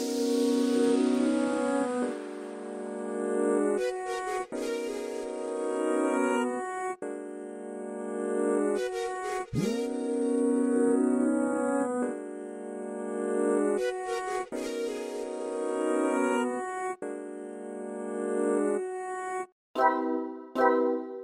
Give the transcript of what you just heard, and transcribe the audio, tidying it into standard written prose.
(no speech)